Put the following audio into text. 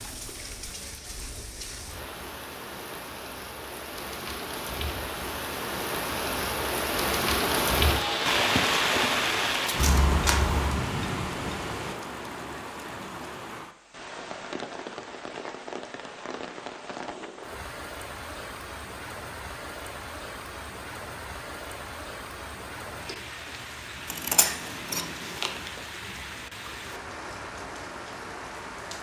(no speech)